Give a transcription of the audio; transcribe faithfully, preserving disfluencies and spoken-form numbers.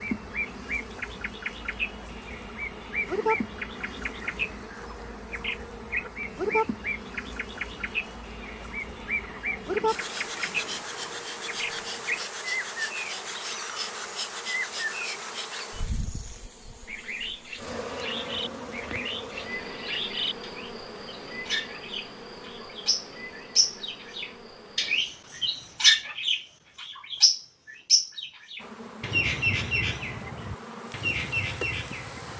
Put it up. Put it up. Put it up.